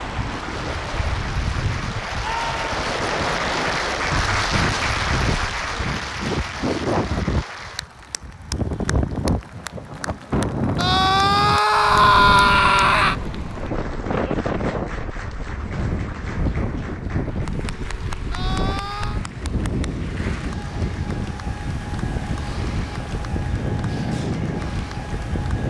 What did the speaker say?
(no speech)